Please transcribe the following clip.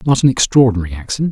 What an extraordinary accent.